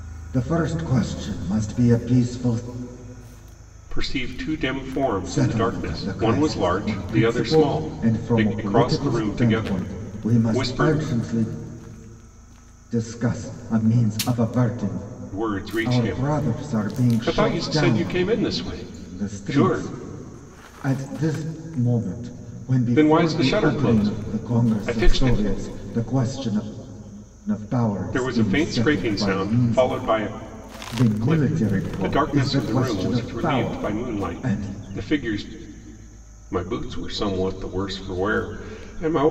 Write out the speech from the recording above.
The first question must be a peaceful... Perceived two dim forms in the darkness. One was large, the other small. They crossed the room together. We must urgently discuss a means of averting. Words reached him. Our brothers are being shot down. I thought you said you came in this way. The streets. Sure. At this moment, when before then why is the shutter closed? The Congress of Soviets, the question of power. There was a faint scraping sound, followed by a click. The darkness of the room was relieved by moonlight. The figures. My boots were somewhat the worse for wear, and my